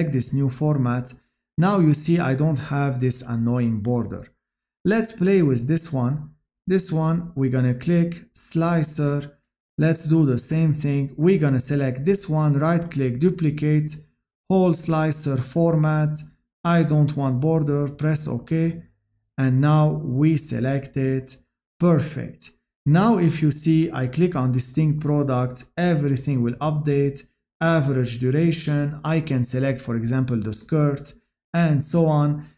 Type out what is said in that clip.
this new format. Now you see I don't have this annoying border. Let's play with this one. This one, we're gonna click slicer. Let's do the same thing. We're gonna select this one, right click, duplicate, whole slicer format. I don't want border, press OK. And now we select it. Perfect. Now if you see, I click on distinct product, everything will update. Average duration, I can select for example the skirt and so on.